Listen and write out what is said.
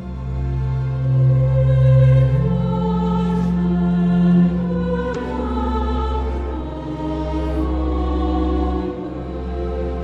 (no speech)